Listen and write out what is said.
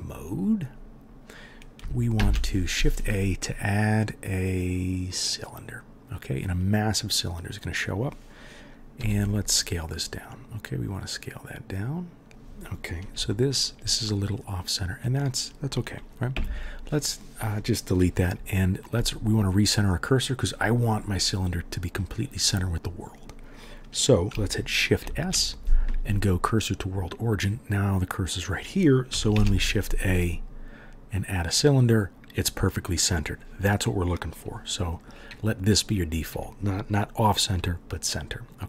mode. We want to Shift A to add a cylinder. Okay, and a massive cylinder is going to show up. And let's scale this down. Okay, we want to scale that down. Okay, so this is a little off center, and that's okay, right? Let's just delete that, and we want to recenter our cursor because I want my cylinder to be completely centered with the world. So let's hit Shift S and go cursor to world origin. Now the cursor's right here, so when we Shift A and add a cylinder, it's perfectly centered. That's what we're looking for. So let this be your default, not off center, but center.